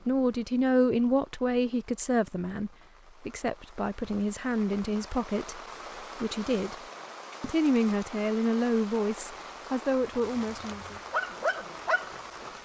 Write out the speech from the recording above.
nor did he know in what way he could serve the man, except by putting his hand into his pocket, which he did, continuing her tale in a low voice, as though it were almost a matter of